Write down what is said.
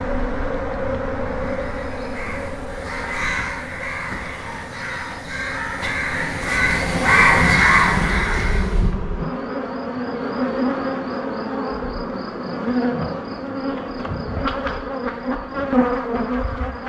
(no speech)